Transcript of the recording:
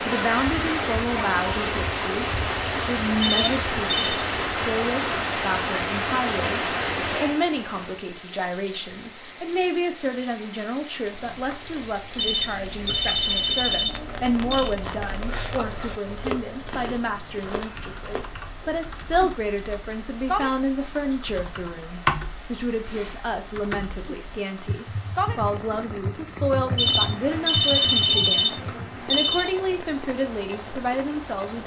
The bounded and formal vows of Dixie with measured cadence, forward, backward, and sideward, in many complicated gyrations. It may be asserted as a general truth that less was left to the charge and discretion of servants, and more was done, or superintended, by the masters and mistresses. But a still greater difference would be found in the furniture of the rooms, which would appear to us lamentably scanty, while gloves a little soiled was not good enough for a country dance, and accordingly some prudent ladies provided themselves with